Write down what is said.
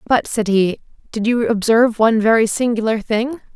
"But," said he, "did you observe one very singular thing?"